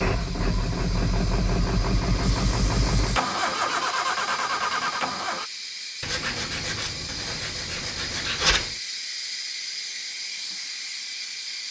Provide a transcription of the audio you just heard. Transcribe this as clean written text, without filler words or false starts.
(no speech)